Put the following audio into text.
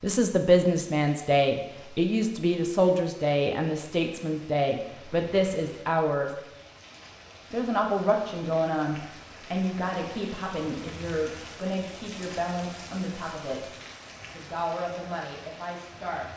This is the businessman's day. It used to be the soldier's day and the statesman's day, but this is ours. There's an awful ruction going on, and you've got to keep hopping if you're going to keep your balance on the top of it. The dollar of the money. If I start